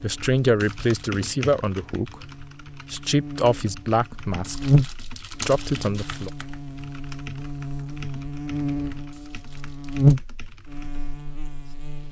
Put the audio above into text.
The stranger replaced the receiver on the hook, stripped off his black mask, dropped it on the floor.